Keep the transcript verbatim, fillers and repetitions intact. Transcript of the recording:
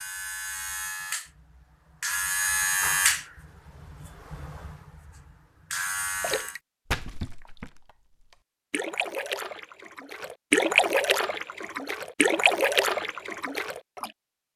(no speech)